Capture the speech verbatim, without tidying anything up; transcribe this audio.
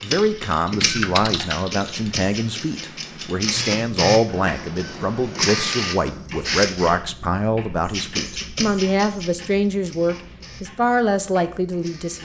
Very calm, the sea lies now about Chintagan's feet, where he stands all black amid crumbled cliffs of white with red rocks piled about his feet. On behalf of a stranger's work is far less likely to lead to success.